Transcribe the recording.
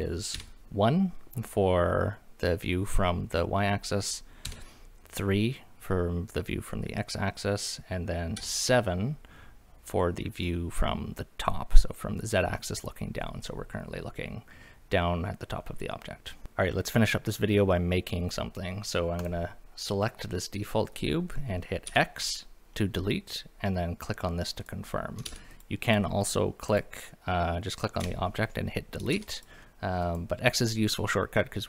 is 1 for the view from the y-axis, 3 for the view from the x-axis, and then 7 for the view from the top, so from the z-axis looking down. So we're currently looking down at the top of the object. All right, let's finish up this video by making something. So I'm going to select this default cube and hit X to delete, and then click on this to confirm. You can also click, just click on the object and hit delete, but X is a useful shortcut because